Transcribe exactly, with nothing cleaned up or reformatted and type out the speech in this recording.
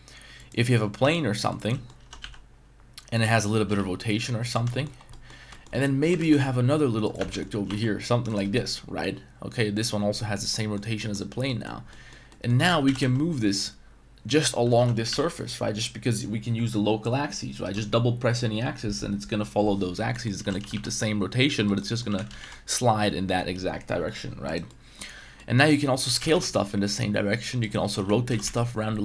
if you have a plane or something, and it has a little bit of rotation or something, and then maybe you have another little object over here, something like this, right? Okay, this one also has the same rotation as a plane now. And now we can move this just along this surface, right? Just because we can use the local axes, right? Just double press any axis and it's gonna follow those axes. It's gonna keep the same rotation, but it's just gonna slide in that exact direction, right? And now you can also scale stuff in the same direction. You can also rotate stuff around the